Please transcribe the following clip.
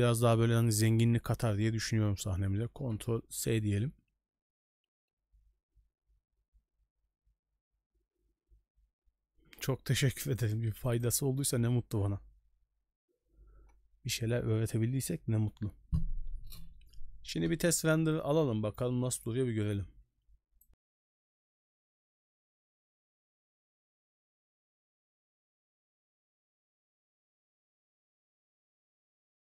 biraz daha böyle hani zenginlik katar diye düşünüyorum sahnemize. Ctrl S diyelim. Çok teşekkür ederim. Bir faydası olduysa ne mutlu bana. Bir şeyler öğretebildiysek ne mutlu. Şimdi bir test render alalım. Bakalım nasıl duruyor bir görelim.